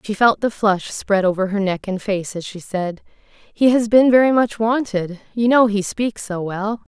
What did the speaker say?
She felt the flush spread over her neck and face as she said, "He has been very much wanted. You know he speaks so well."